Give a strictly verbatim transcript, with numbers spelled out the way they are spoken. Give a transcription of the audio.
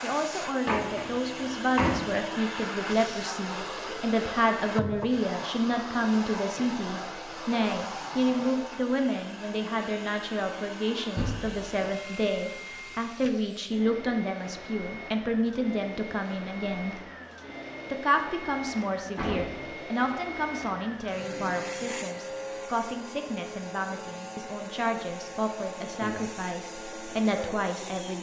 He also ordered that those whose bodies were afflicted with leprosy, and that had a gonorrhea, should not come into the city; nay, he removed the women, when they had their natural purgations, till the seventh day, after which he looked on them as pure, and permitted them to come in again. The cough becomes more severe, and often comes on in tearing paroxysms, causing sickness and vomiting. His own charges, offered as sacrifice, and not twice every